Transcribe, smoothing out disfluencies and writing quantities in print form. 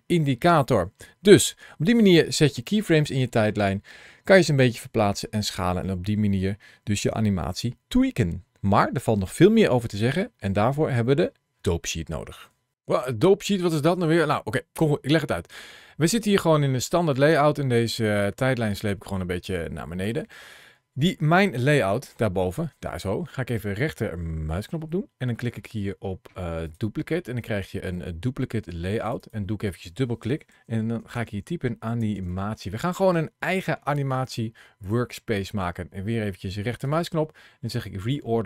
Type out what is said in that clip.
indicator. Dus op die manier zet je keyframes in je tijdlijn, kan je ze een beetje verplaatsen en schalen en op die manier dus je animatie tweaken. Maar er valt nog veel meer over te zeggen en daarvoor hebben we de dopesheet nodig. Dopesheet, wat is dat nou weer? Nou oké, kom, ik leg het uit. We zitten hier gewoon in de standaard layout en deze tijdlijn sleep ik gewoon een beetje naar beneden. Mijn layout daarboven, daar zo, ga ik even rechter muisknop op doen. En dan klik ik hier op duplicate en dan krijg je een duplicate layout. En doe ik eventjes dubbelklik en dan ga ik hier typen animatie. We gaan gewoon een eigen animatie workspace maken. En weer eventjes rechter muisknop en dan zeg ik reorder.